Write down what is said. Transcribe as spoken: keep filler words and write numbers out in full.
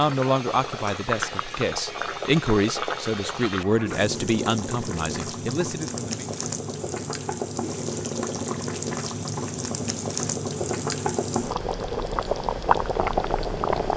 Tom no longer occupied the desk of Kiss. Inquiries, so discreetly worded as to be uncompromising, elicited from the